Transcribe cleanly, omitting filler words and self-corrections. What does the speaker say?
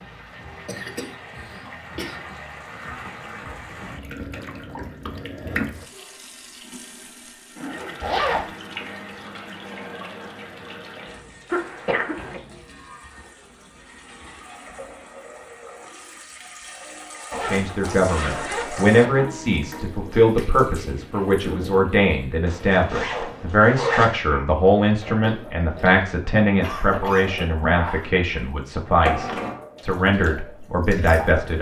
Changed their government, whenever it ceased to fulfill the purposes for which it was ordained and established. The very structure of the whole instrument and the facts attending its preparation and ratification would suffice. Surrendered or been divested